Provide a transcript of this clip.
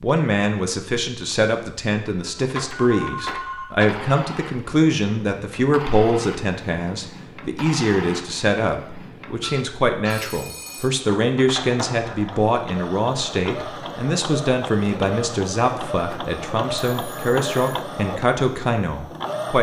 One man was sufficient to set up the tent in the stiffest breeze. I have come to the conclusion that the fewer poles a tent has, the easier it is to set up, which seems quite natural. First, the reindeer skins had to be bought in a raw state, and this was done for me by Mr. Zapfa at Tromsø, Karasjok, and Kautokeino.